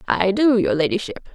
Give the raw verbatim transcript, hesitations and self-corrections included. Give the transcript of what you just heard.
I do, your ladyship.